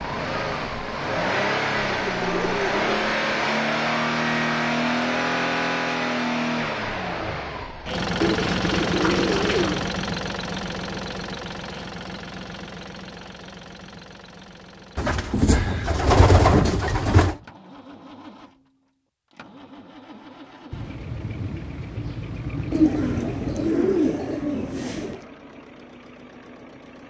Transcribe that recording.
(no speech)